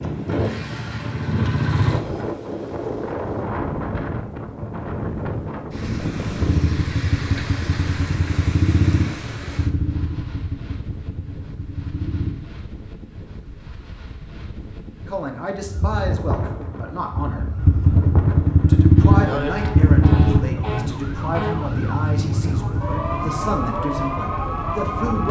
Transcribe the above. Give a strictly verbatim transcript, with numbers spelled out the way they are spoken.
Colin, I despise wealth, but not honor. To deprive a knight-errant of his lady is to deprive him of the eyes he sees with, of the sun that gives him light, the food